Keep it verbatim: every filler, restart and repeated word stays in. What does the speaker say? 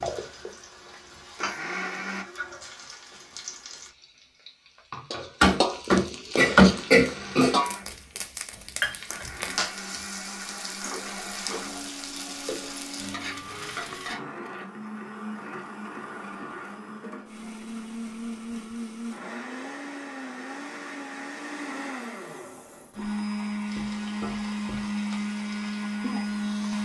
(no speech)